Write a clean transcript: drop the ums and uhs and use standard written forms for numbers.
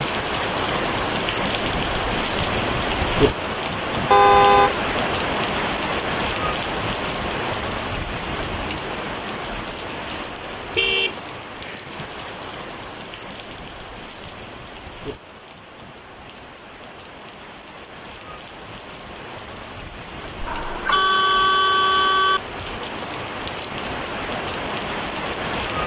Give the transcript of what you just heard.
(no speech)